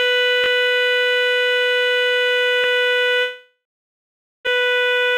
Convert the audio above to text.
(no speech)